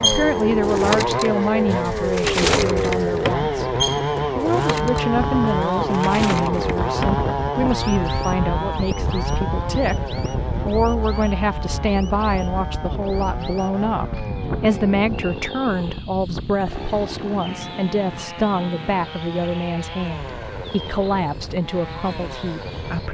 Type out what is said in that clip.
Apparently there were large-scale mining operations carried on there once. The world is rich enough in minerals and mining is very simple. We must either find out what makes these people tick, or we're going to have to stand by and watch the whole lot blown up. As the magter turned, Ulf's breath pulsed once, and death stung the back of the other man's hand. He collapsed into a crumpled heap.